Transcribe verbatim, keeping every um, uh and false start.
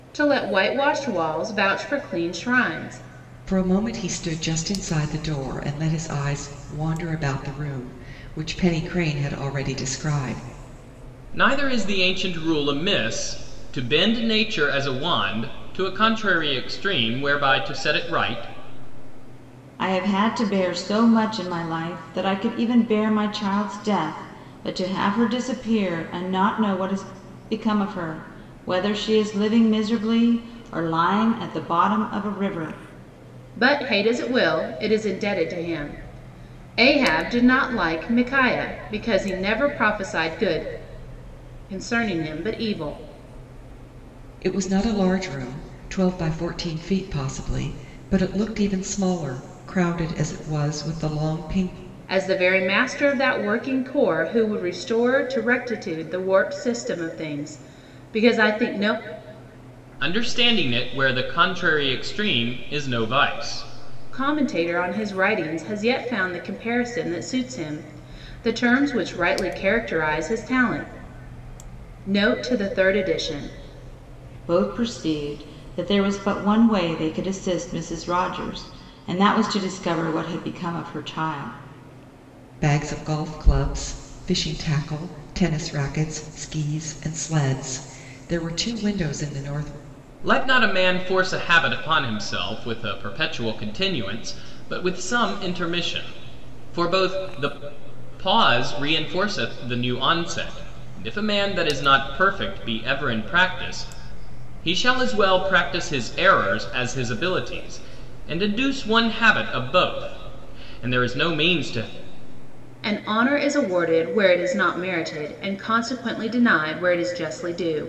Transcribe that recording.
to let whitewashed walls vouch for clean shrines. For a moment he stood just inside the door and let his eyes wander about the room, which Penny Crane had already described. Neither is the ancient rule amiss, to bend nature as a wand to a contrary extreme whereby to set it right. I have had to bear so much in my life that I could even bear my child's death, but to have her disappear and not know what has become of her, whether she is living miserably or lying at the bottom of a river. But hate as it will, it is indebted to him. Ahab did not like Micaiah, because he never prophesied good concerning him, but evil. It was not a large room, twelve by fourteen feet possibly, but it looked even smaller, crowded as it was with the long pink. As the very master of that working corps who would restore to rectitude the warped system of things, because I think no... Understanding it where the contrary extreme is no vice. Commentator on his writings has yet found the comparison that suits him, the terms which rightly characterize his talent. Note to the third edition. Both perceived that there was but one way they could assist Missus Rogers, and that was to discover what had become of her child. Bags of golf clubs, fishing tackle, tennis rackets, skis, and sleds. There were two windows in the north. Let not a man force a habit upon himself with a perpetual continuance, but with some intermission. For both the pause reinforceth the new onset, and if a man that is not perfect be ever in practice, he shall as well practice his errors as his abilities, and induce one habit of both, and there is no means to... And honor is awarded where it is not merited, and consequently denied where it is justly due.